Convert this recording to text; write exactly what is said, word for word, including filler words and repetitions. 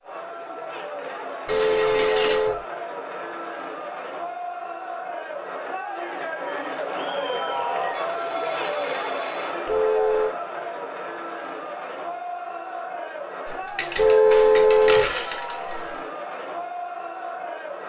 (no speech)